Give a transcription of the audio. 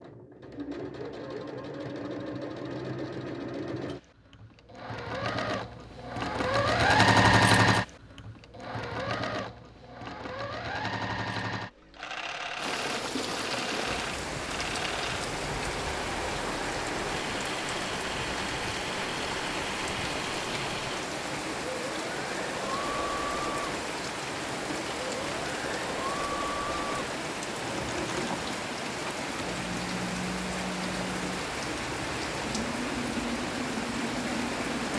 (no speech)